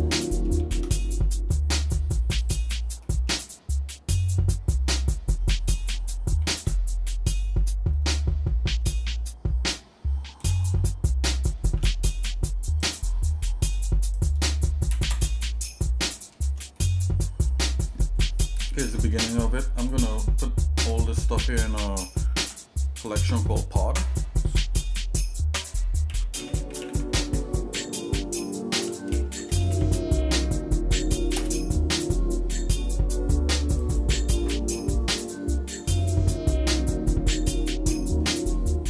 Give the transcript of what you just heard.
Here's the beginning of it. I'm gonna put all this stuff here in a collection called Pod.